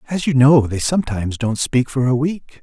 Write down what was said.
As you know, they sometimes don't speak for a week.